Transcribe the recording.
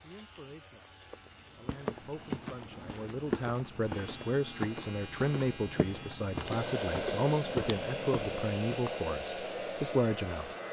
The inspiration. A land of hope and sunshine where little towns spread their square streets and their trim maple trees beside placid lakes almost within echo of the primeval forest. This large amount.